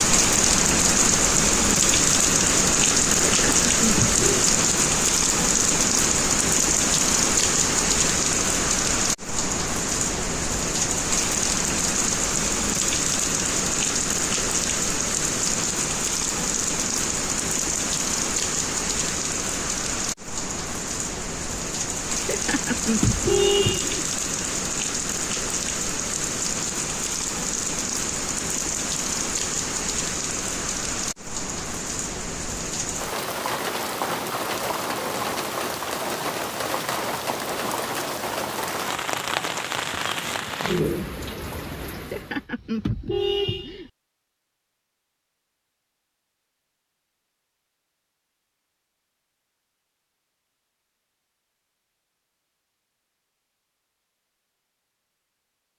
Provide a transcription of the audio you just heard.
(no speech)